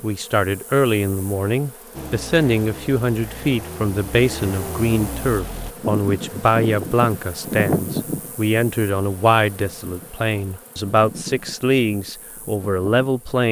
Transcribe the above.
We started early in the morning, descending a few hundred feet from the basin of green turf on which Bahia Blanca stands. We entered on a wide, desolate plain. It was about 6 leagues over a level plain